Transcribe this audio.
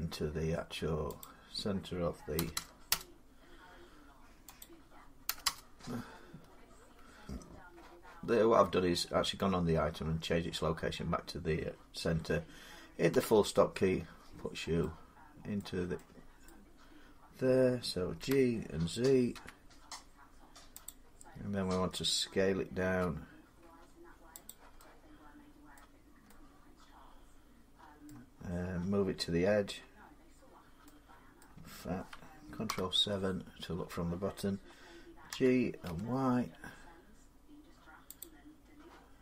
into the actual centre of the what I've done is actually gone on the item and changed its location back to the centre. Hit the full stop key, puts you into there, so G and Z, and then we want to scale it down and move it to the edge. Control 7 to look from the button, G and Y,